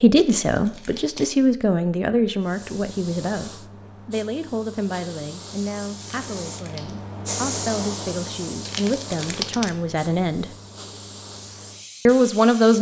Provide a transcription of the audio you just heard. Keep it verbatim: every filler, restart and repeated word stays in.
He did so, but just as he was going, the others remarked what he was about. They laid hold of him by the leg, and now, happily for him, off fell his fatal shoes, and with them the charm was at an end. Here was one of those